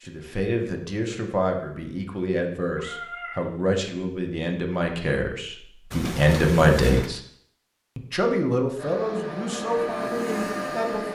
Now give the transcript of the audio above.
Should the fate of the dear survivor be equally adverse, how wretched will be the end of my cares, the end of my days. Chubby little fellows, you so